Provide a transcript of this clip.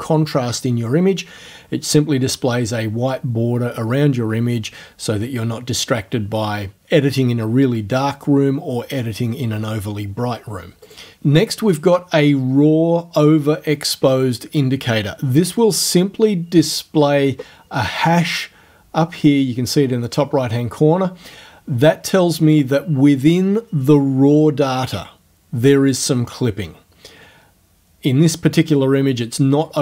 contrast in your image. It simply displays a white border around your image so that you're not distracted by editing in a really dark room or editing in an overly bright room. Next, we've got a raw overexposed indicator. This will simply display a hash up here. You can see it in the top right hand corner. That tells me that within the raw data, there is some clipping. In this particular image, it's not